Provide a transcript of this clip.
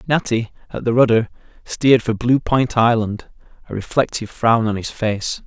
Natty, at the rudder, steered for Blue Point Island, a reflective frown on his face.